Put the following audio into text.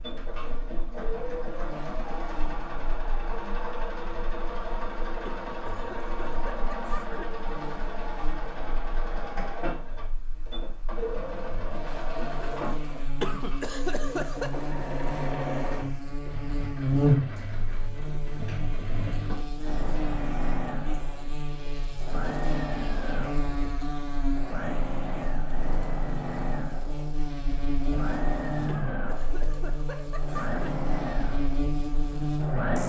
(no speech)